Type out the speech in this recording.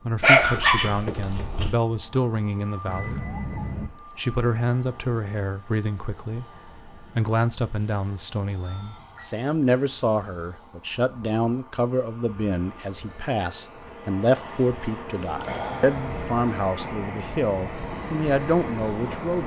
When her feet touched the ground again, the bell was still ringing in the valley. She put her hands up to her hair, breathing quickly, and glanced up and down the stony lane. Sam never saw her, but shut down the cover of the bin as he passed and left poor Pete to die. The red farmhouse over the hill, only I don't know which road